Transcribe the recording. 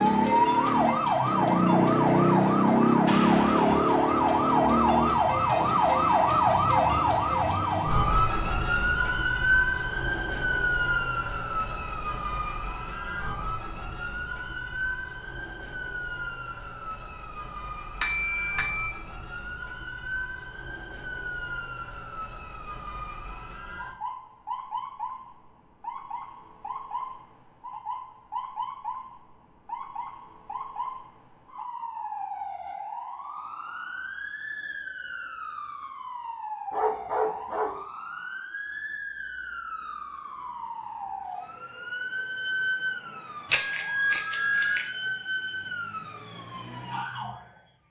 (no speech)